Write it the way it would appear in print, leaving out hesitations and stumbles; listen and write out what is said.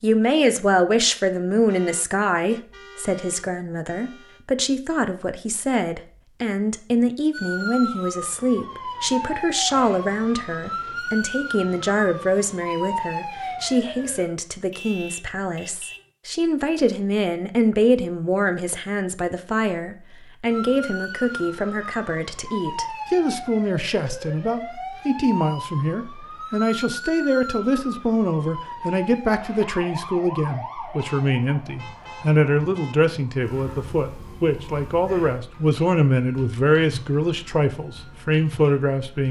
"You may as well wish for the moon in the sky," said his grandmother, but she thought of what he said, and in the evening when he was asleep, she put her shawl around her, and taking the jar of rosemary with her, she hastened to the king's palace. She invited him in and bade him warm his hands by the fire, and gave him a cookie from her cupboard to eat. "We have a school near Shaston, about 18 miles from here, and I shall stay there till this is blown over, and I get back to the training school again," which remained empty, and at her little dressing table at the foot, which, like all the rest, was ornamented with various girlish trifles, framed photographs being